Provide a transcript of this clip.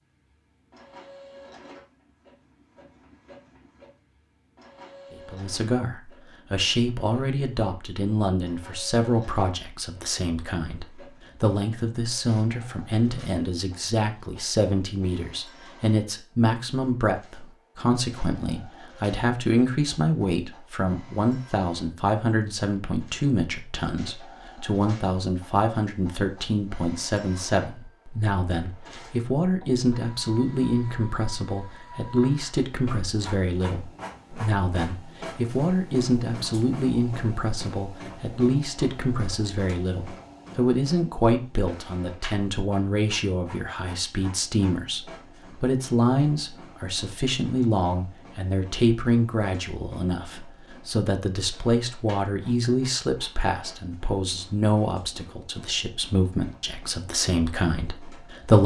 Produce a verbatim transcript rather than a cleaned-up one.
A cigar, a shape already adopted in London for several projects of the same kind. The length of this cylinder from end to end is exactly seventy meters, and its maximum breadth. Consequently, I'd have to increase my weight from one thousand five hundred seven point two metric tons to one thousand five hundred thirteen point seven seven. Now then, if water isn't absolutely incompressible, at least it compresses very little. Now then, if water isn't absolutely incompressible, at least it compresses very little, though it isn't quite built on the ten to one ratio of your high-speed steamers. But its lines are sufficiently long and their tapering gradual enough, so that the displaced water easily slips past and poses no obstacle to the ship's movement checks of the same kind.